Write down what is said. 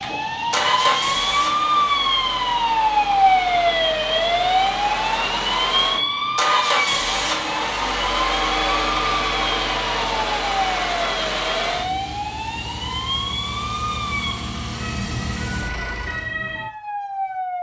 (no speech)